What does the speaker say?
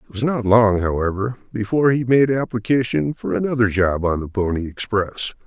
It was not long, however, before he made application for another job on the Pony Express.